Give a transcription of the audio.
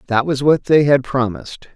That was what they had promised.